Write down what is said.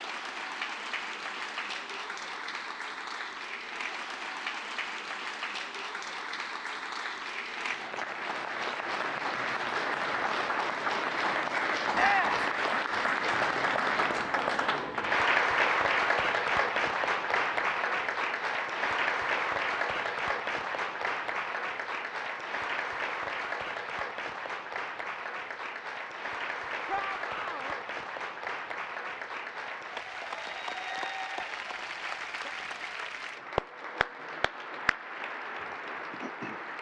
(no speech)